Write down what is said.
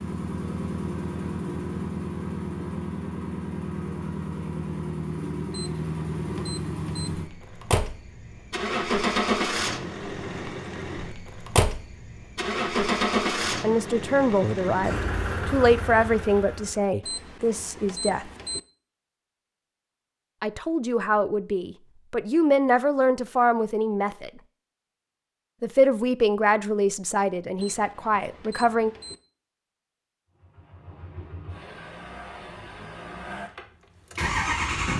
And Mr. Turnbull had arrived, too late for everything but to say, "This is death." I told you how it would be, but you men never learned to farm with any method. The fit of weeping gradually subsided, and he sat quiet, recovering.